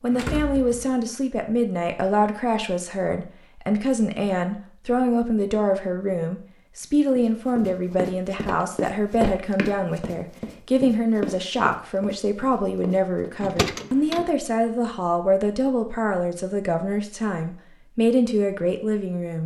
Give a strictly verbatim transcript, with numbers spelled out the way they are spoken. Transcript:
When the family was sound asleep at midnight, a loud crash was heard, and Cousin Anne, throwing open the door of her room, speedily informed everybody in the house that her bed had come down with her, giving her nerves a shock from which they probably would never recover. On the other side of the hall were the double parlors of the governor's time, made into a great living room.